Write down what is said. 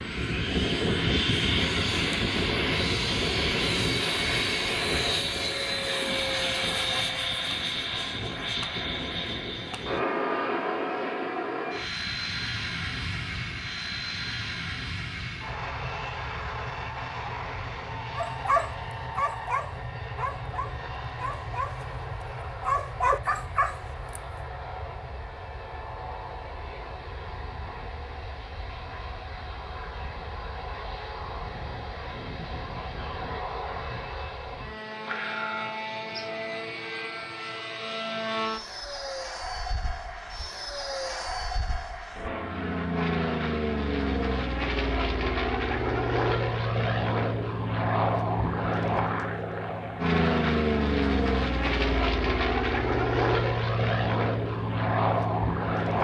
(no speech)